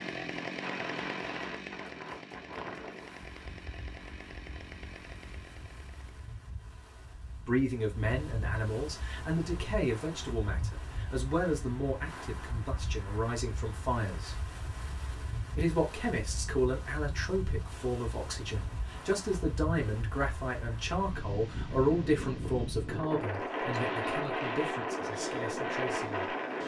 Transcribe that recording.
Breathing of men and animals, and the decay of vegetable matter, as well as the more active combustion arising from fires. It is what chemists call an allotropic form of oxygen, just as the diamond, graphite and charcoal are all different forms of carbon, and yet the chemical differences are scarcely traceable.